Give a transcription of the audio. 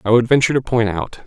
I would venture to point out